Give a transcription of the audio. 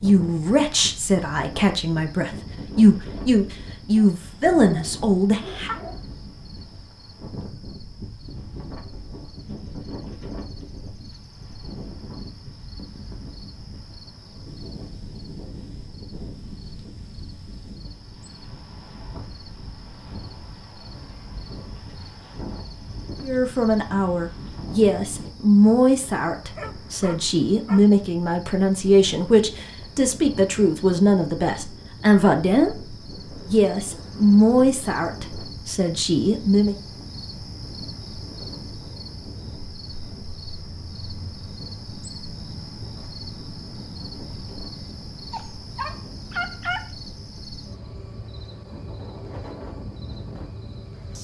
"You wretch," said I, catching my breath. You villainous old Here from an hour. "Yes, Moissart," said she, mimicking my pronunciation, which, to speak the truth, was none of the best. "And what then?" "Yes, Moissart," said she, mimicking.